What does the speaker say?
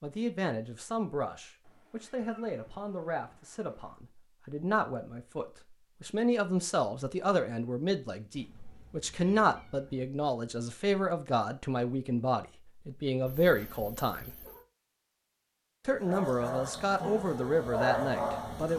With the advantage of some brush, which they had laid upon the raft to sit upon, I did not wet my foot, which many of themselves at the other end were mid-leg deep, which cannot but be acknowledged as a favor of God to my weakened body, it being a very cold time. A certain number of us got over the river that night, but it